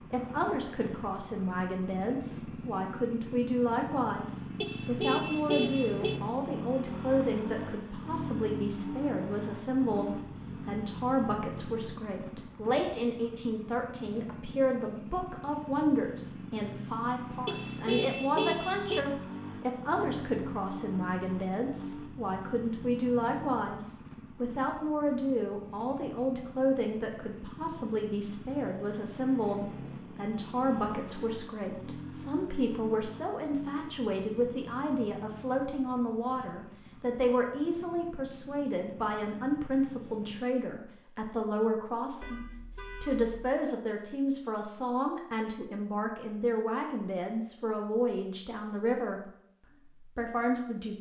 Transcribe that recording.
If others could cross in wagon beds, why couldn't we do likewise? Without more ado, all the old clothing that could possibly be spared was assembled, and tar buckets were scraped. Late in 1813 appeared the Book of Wonders in 5 parts, and it was a clincher. If others could cross in wagon beds, why couldn't we do likewise? Without more ado, all the old clothing that could possibly be spared was assembled, and tar buckets were scraped. Some people were so infatuated with the idea of floating on the water that they were easily persuaded by an unprincipled trader at the lower crossing to dispose of their teams for a song and to embark in their wagon beds for a voyage down the river. Performs the